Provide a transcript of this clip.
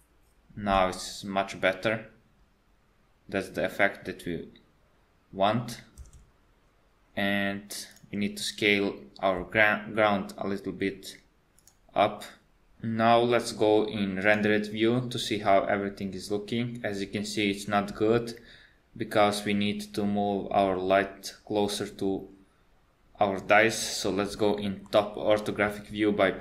Now it's much better. That's the effect that we want. And we need to scale our ground a little bit up. Now let's go in rendered view to see how everything is looking. As you can see, it's not good because we need to move our light closer to our dice. So let's go in top orthographic view by